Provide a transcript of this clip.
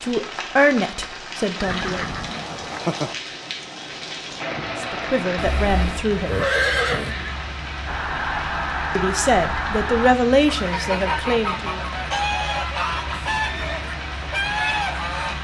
To earn it, said Gunbeard. It's the quiver that ran through him. It is said that the revelations they have claimed to